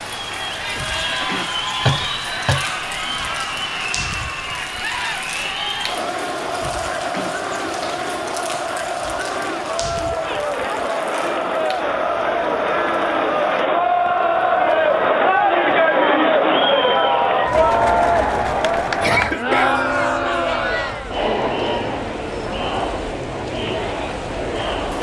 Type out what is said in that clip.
(no speech)